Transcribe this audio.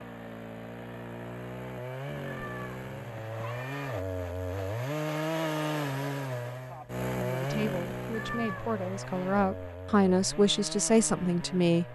Table, which made Porto's color up. Highness wishes to say something to me.